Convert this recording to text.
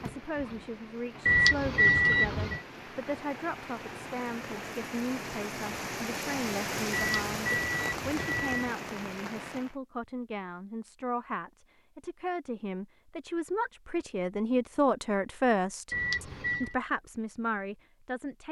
I suppose we should have reached Slowbridge together, but that I dropped off at Stamford to get a newspaper, and the train left me behind. When she came out to him in her simple cotton gown and straw hat, it occurred to him that she was much prettier than he had thought her at first. And perhaps Miss Murray doesn't take